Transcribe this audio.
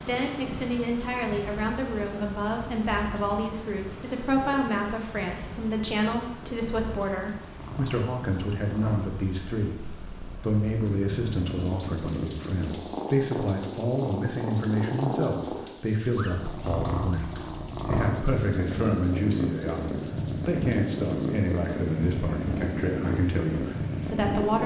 Then, extending entirely around the room above and back of all these fruits, is a profile map of France from the Channel to the Swiss border. Mr. Hawkins would have none but these three, though neighborly assistance was offered by good friends. They supplied all the missing information themselves. They filled up all the blanks. How perfectly firm and juicy they are. They can't stop any likelihood of this part of the country, I can tell you. So that the water